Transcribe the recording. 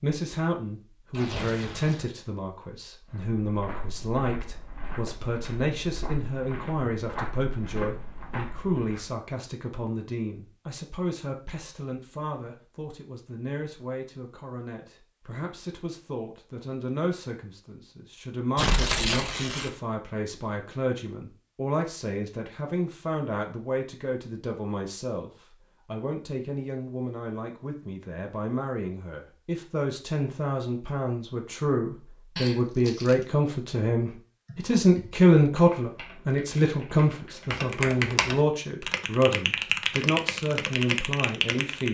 Mrs. Houghton, who was very attentive to the Marquis, and whom the Marquis liked, was pertinacious in her inquiries after Popenjoy, and cruelly sarcastic upon the Dean. I suppose her pestilent father thought it was the nearest way to a coronet. Perhaps it was thought that under no circumstances should a Marquis be knocked into the fireplace by a clergyman. All I say is that having found out the way to go to the devil myself, I won't take any young woman I like with me there by marrying her. If those £10,000 were true, they would be a great comfort to him. It isn't Killancodlem and its little comforts that are bringing his lordship. Rudham did not certainly imply any fee